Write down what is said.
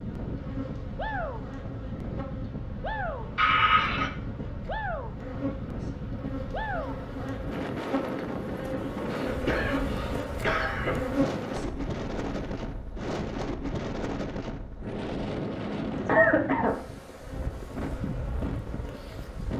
(no speech)